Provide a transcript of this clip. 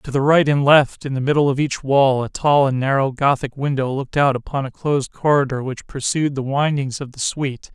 To the right and left, in the middle of each wall, a tall and narrow Gothic window looked out upon a closed corridor which pursued the windings of the suite.